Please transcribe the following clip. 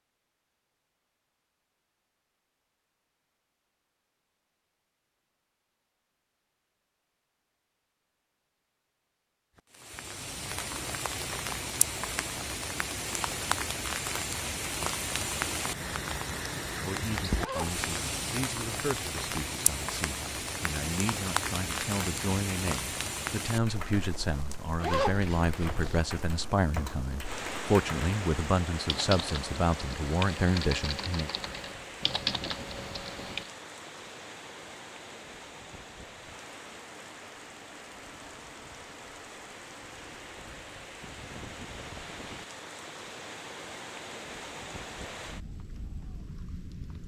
These were the first of the species I had seen, and I need not try to tell the joy they made. The towns of Puget Sound are of a very lively, progressive, and aspiring kind, fortunately with abundance of substance about them to warrant their ambition and